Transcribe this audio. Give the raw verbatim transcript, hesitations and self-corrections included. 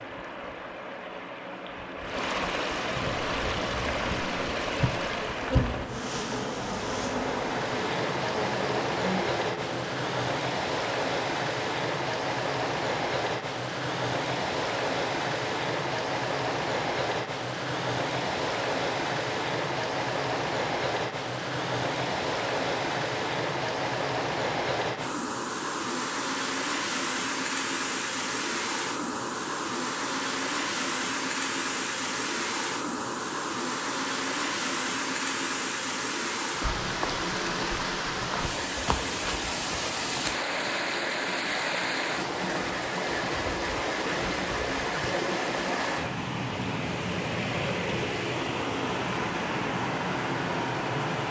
(no speech)